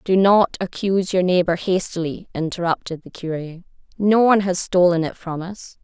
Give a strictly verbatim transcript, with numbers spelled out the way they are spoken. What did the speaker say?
"Do not accuse your neighbour hastily," interrupted the curé. "No one has stolen it from us.